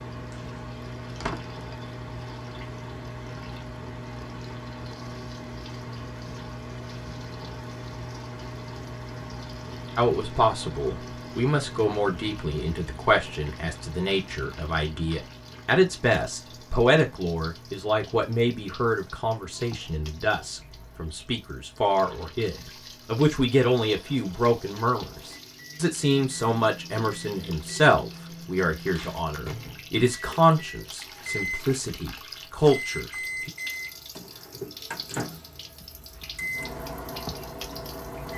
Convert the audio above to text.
How it was possible, we must go more deeply into the question as to the nature of idea. At its best, poetic lore is like what may be heard of conversation in the dusk from speakers far or hid, of which we get only a few broken murmurs. As it seems so much Emerson himself we are here to honor, it is conscience, simplicity, culture.